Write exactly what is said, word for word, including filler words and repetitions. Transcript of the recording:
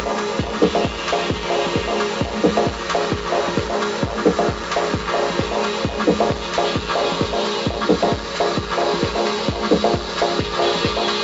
(no speech)